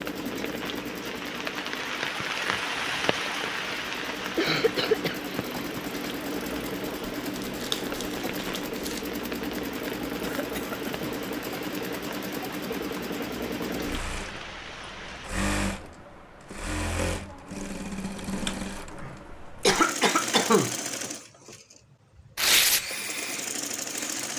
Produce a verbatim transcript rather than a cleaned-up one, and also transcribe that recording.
(no speech)